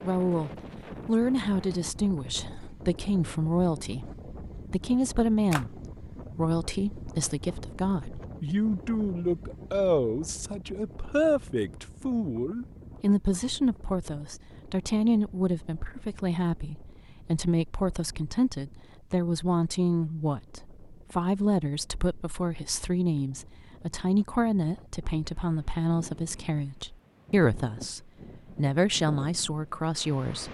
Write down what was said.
Raoul, learn how to distinguish the king from royalty. The king is but a man. Royalty is the gift of God. You do look, oh, such a perfect fool. In the position of Porthos, D'Artagnan would have been perfectly happy, and to make Porthos contented, there was wanting, what? 5 letters to put before his 3 names, a tiny coronet to paint upon the panels of his carriage. Heareth us. Never shall my sword cross yours.